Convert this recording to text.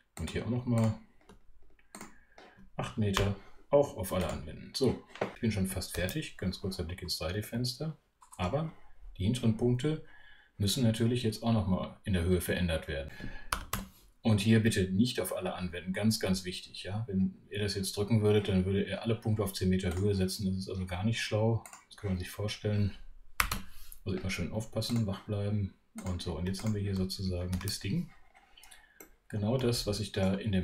Und hier auch nochmal 8 Meter, auch auf alle anwenden. So, ich bin schon fast fertig. Ganz kurzer Blick ins 3D-Fenster. Aber die hinteren Punkte müssen natürlich jetzt auch nochmal in der Höhe verändert werden. Und hier bitte nicht auf alle anwenden, ganz, ganz wichtig. Ja? Wenn ihr das jetzt drücken würdet, dann würde er alle Punkte auf 10 Meter Höhe setzen. Das ist also gar nicht schlau. Das kann man sich vorstellen. Also immer schön aufpassen, wach bleiben und so. Und jetzt haben wir hier sozusagen das Ding. Genau das, was ich da in dem